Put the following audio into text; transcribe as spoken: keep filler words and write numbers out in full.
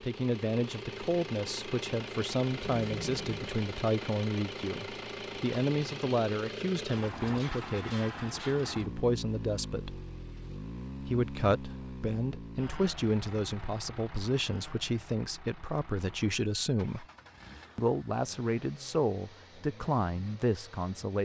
taking advantage of the coldness which had for some time existed between the Taiko and Rikiu. The enemies of the latter accused him of being implicated in a conspiracy to poison the despot. He would cut, bend, and twist you into those impossible positions which he thinks it proper that you should assume. The lacerated soul decline this consolation.